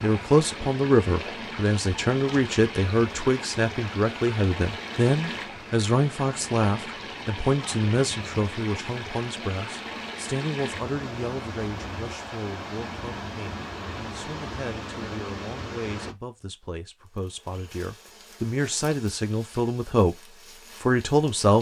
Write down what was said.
They were close upon the river, and as they turned to reach it, they heard twigs snapping directly ahead of them. Then, as Running Fox laughed and pointed to the medicine trophy which hung upon his breast, Standing Wolf uttered a yell of rage and rushed forward, war club in hand. "Swim ahead until we are a long ways above this place," proposed Spotted Deer. The mere sight of the signal filled him with hope, for he told himself